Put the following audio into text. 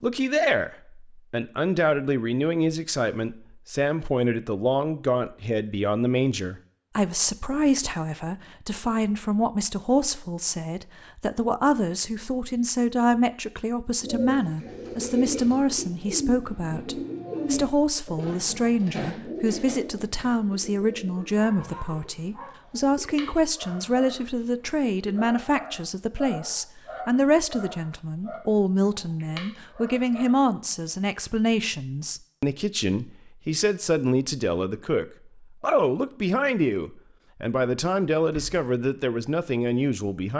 "Looky there!" And, undoubtedly renewing his excitement, Sam pointed at the long gaunt head beyond the manger. I was surprised, however, to find from what Mr. Horsfall said that there were others who thought in so diametrically opposite a manner as the Mr. Morrison he spoke about. Mr. Horsfall, the stranger, whose visit to the town was the original germ of the party, was asking questions relative to the trade and manufactures of the place, and the rest of the gentlemen, all Milton men, were giving him answers and explanations. In the kitchen he said suddenly to Della, the cook, "Oh, look behind you!" And by the time Della discovered that there was nothing unusual behind